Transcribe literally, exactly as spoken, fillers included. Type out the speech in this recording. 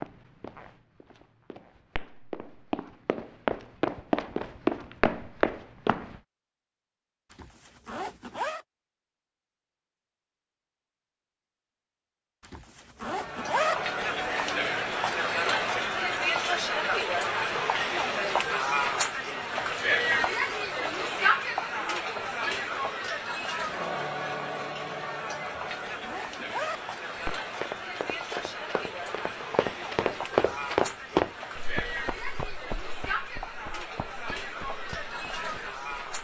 (no speech)